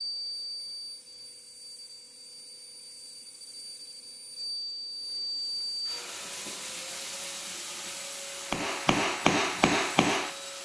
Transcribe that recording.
(no speech)